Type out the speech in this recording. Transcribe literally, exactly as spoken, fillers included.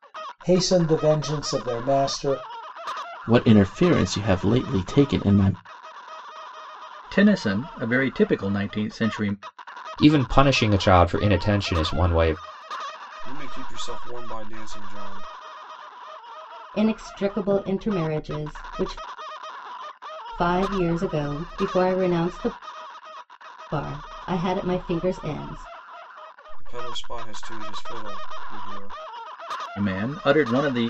hasten the vengeance of their master. What interference you have lately taken in my... Tennyson, a very typical nineteenth century... Even punishing a child for inattention is one way of... You may keep yourself warm by dancing, John. Inextricable intermarriages, which... Five years ago, before I renounced the bar, I had at my fingers' ends. The peddler spy has tuned his fiddle, Ruggiero. A man uttered one of the